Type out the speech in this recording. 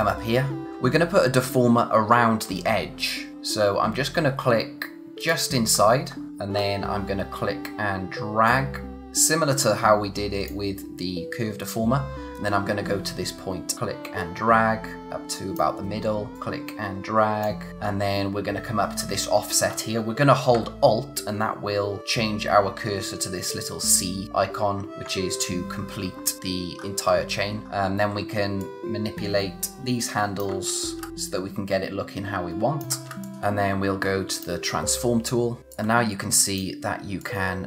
come up here. We're going to put a deformer around the edge. So I'm just going to click just inside, and then I'm going to click and drag, similar to how we did it with the curve deformer. And then I'm going to go to this point, click and drag up to about the middle, click and drag, and then we're going to come up to this offset here. We're going to hold Alt, and that will change our cursor to this little C icon, which is to complete the entire chain. And then we can manipulate these handles so that we can get it looking how we want. And then we'll go to the transform tool, and now you can see that you can